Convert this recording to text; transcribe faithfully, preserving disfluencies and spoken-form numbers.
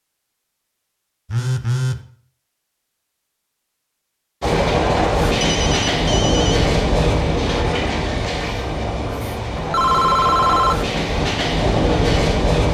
(no speech)